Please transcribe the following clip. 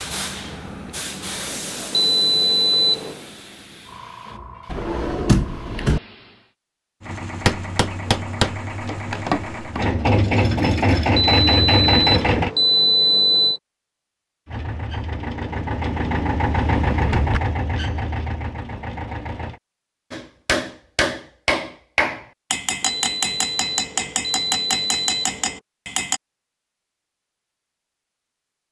(no speech)